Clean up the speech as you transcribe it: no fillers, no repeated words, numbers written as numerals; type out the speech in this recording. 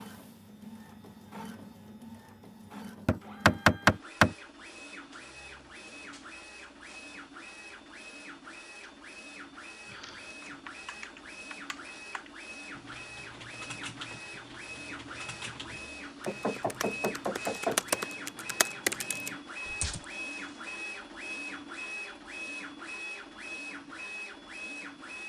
(no speech)